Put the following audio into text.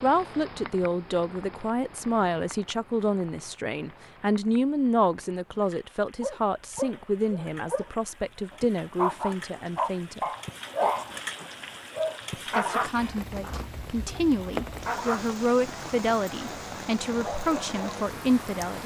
Ralph looked at the old dog with a quiet smile as he chuckled on in this strain, and Newman Noggs in the closet felt his heart sink within him as the prospect of dinner grew fainter and fainter. As to contemplate continually your heroic fidelity, and to reproach him for infidelity.